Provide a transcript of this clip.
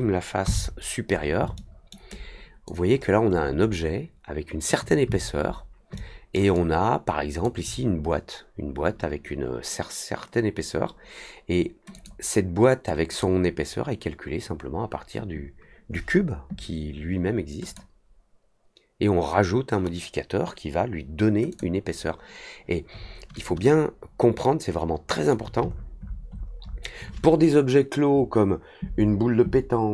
la face supérieure, vous voyez que là on a un objet avec une certaine épaisseur et on a par exemple ici une boîte avec une certaine épaisseur, et cette boîte avec son épaisseur est calculée simplement à partir du cube qui lui-même existe, et on rajoute un modificateur qui va lui donner une épaisseur. Et il faut bien comprendre, c'est vraiment très important, pour des objets clos comme une boule de pétanque,